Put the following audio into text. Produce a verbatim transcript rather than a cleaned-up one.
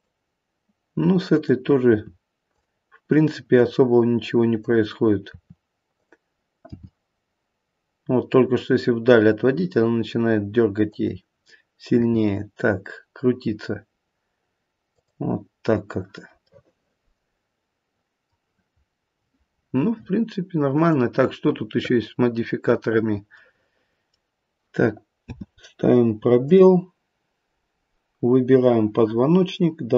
Ну, с этой тоже, в принципе, особого ничего не происходит. Вот только что если вдаль отводить, она начинает дергать ей сильнее. Так, крутиться. Вот так как-то. Ну, в принципе, нормально. Так, что тут еще есть с модификаторами? Так, ставим пробел. Выбираем позвоночник.